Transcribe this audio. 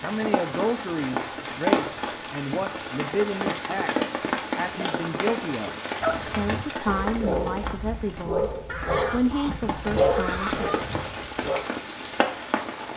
How many adulteries, rapes, and what libidinous acts hath he been guilty of? There was a time in the life of every boy when he for the first time kissed.